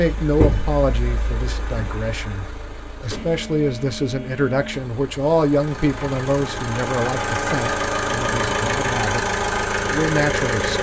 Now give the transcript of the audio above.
Make no apology for this digression, especially as this is an introduction which all young people and those who never like to think, will naturally